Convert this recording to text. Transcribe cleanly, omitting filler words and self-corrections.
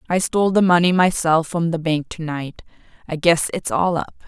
I stole the money myself from the bank tonight. I guess it's all up.